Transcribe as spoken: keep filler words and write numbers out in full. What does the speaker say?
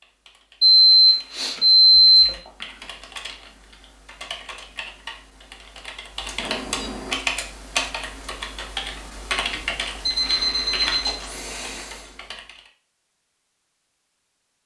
(no speech)